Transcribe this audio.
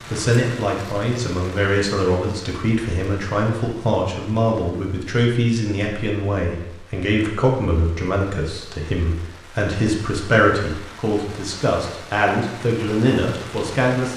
The Senate likewise, among various other honours, decreed for him a triumphal arch of marble with trophies in the Appian Way, and gave the cognomen of Germanicus to him and his prosperity, cause of disgust, and, though Joanina was scandalous